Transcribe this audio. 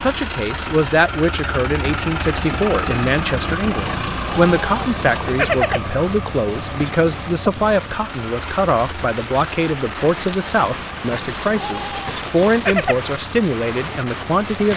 Such a case was that which occurred in 1864 in Manchester, England, when the cotton factories were compelled to close because the supply of cotton was cut off by the blockade of the ports of the South. Domestic prices, foreign imports are stimulated, and the quantity of